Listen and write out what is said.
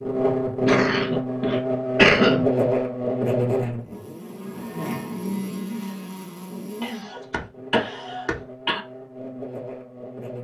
(no speech)